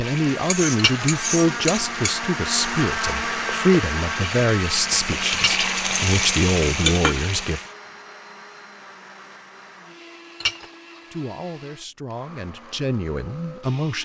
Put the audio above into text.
any other needed do full justice to the spirit and freedom of the various species in which the old warriors give to all their strong and genuine emotions.